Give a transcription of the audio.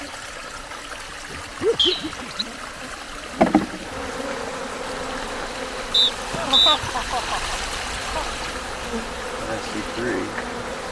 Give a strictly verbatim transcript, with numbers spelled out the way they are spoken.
I see three.